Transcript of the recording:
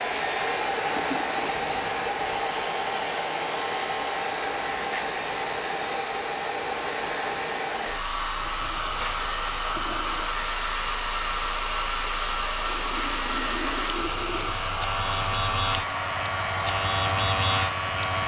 (no speech)